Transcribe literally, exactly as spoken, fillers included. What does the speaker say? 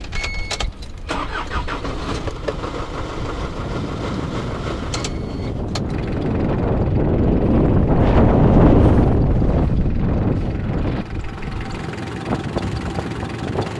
(no speech)